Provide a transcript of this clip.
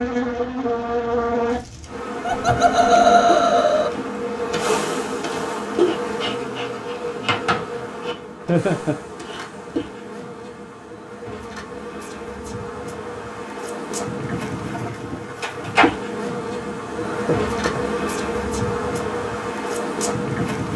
(no speech)